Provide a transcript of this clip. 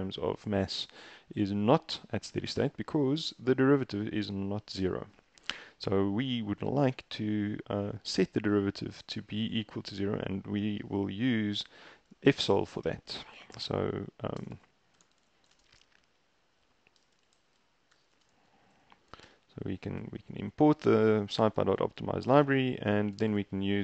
terms of mass is not at steady state because the derivative is not 0. So we would like to set the derivative to be equal to 0, and we will use fsolve for that. So we can import the SciPy.optimize library, and then we can use